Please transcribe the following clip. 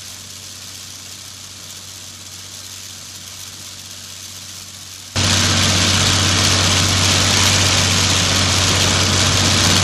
(no speech)